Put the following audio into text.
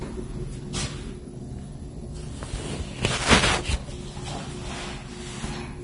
(no speech)